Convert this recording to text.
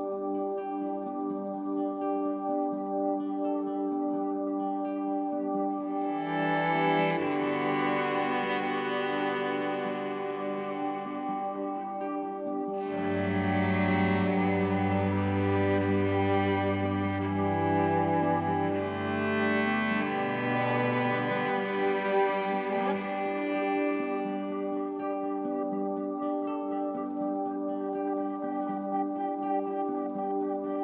(no speech)